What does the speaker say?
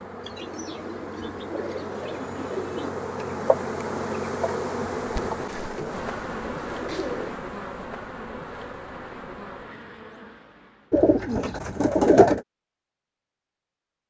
(no speech)